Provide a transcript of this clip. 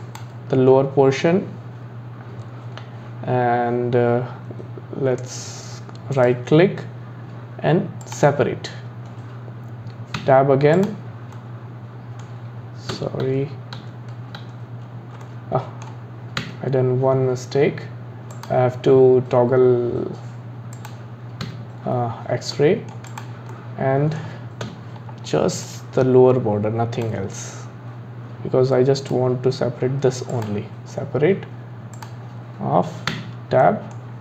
the lower portion, and let's right click and separate. Tab again, sorry, I done one mistake. I have to toggle X-ray and just the lower border, nothing else, because I just want to separate this only. Separate, off, tab,